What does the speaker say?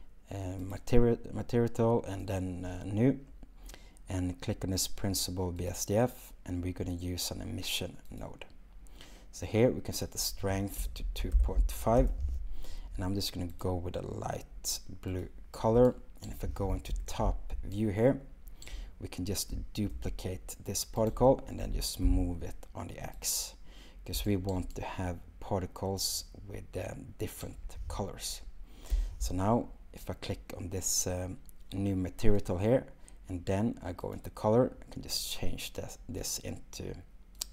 material and then new, and click on this principal BSDF, and we're going to use an emission node. So here we can set the strength to 2.5, and I'm just going to go with a light blue color. And if I go into top view here, we can just duplicate this particle and then just move it on the X, because we want to have particles with different colors. So now if I click on this new material here, and then I go into color, I can just change this into